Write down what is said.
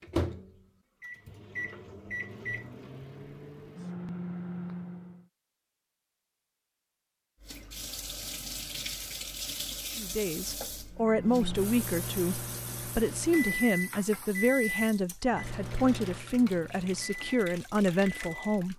Days, or at most a week or two, but it seemed to him as if the very hand of death had pointed a finger at his secure and uneventful home.